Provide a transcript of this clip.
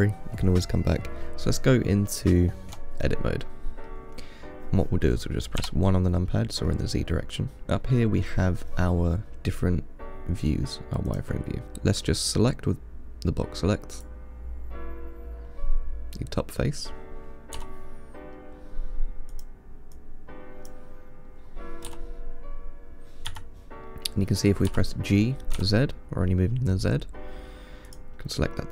You can always come back. So let's go into edit mode. And what we'll do is we'll just press 1 on the numpad, so we're in the Z direction. Up here we have our different views, our wireframe view. Let's just select with the box select the top face. And you can see if we press G, Z, or only moving the Z, you can select that